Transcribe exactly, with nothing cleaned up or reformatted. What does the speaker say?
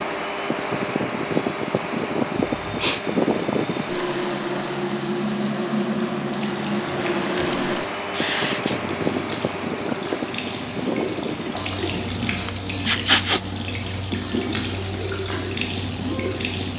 (no speech)